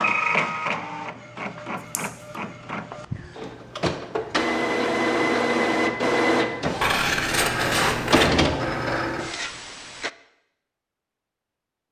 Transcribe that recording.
(no speech)